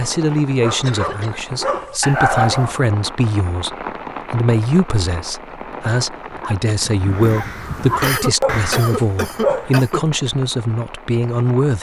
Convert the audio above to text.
Blessed alleviations of anxious, sympathizing friends be yours, and may you possess, as I dare say you will, the greatest blessing of all, in the consciousness of not being unworthy